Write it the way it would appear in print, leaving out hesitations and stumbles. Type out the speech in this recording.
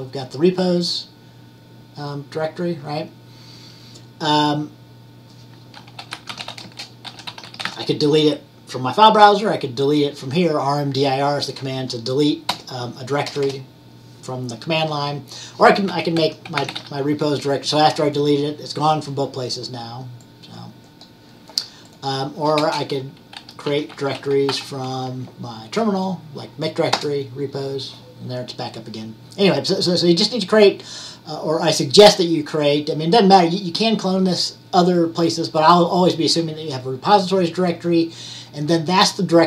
We've got the repos directory, right? I could delete it from my file browser. I could delete it from here. rmdir is the command to delete a directory from the command line, or I can make my repos directory. So after I delete it, it's gone from both places now. So, or I could create directories from my terminal, like make directory, repos, and there it's back up again. Anyway, so you just need to create, or I suggest that you create. I mean, it doesn't matter. You can clone this other places, but I'll always be assuming that you have a repositories directory, and then that's the directory